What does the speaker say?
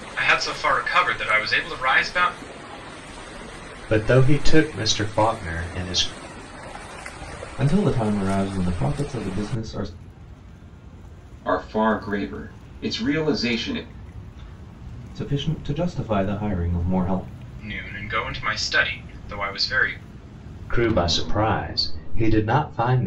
I had so far recovered that I was able to rise about... But though he took Mr. Faulkner and his... Until the time arrives when the profits of the business are far greater. Its realization sufficient to justify the hiring of more help. Noon and go into my study, though I was very... Crew by surprise. He did not find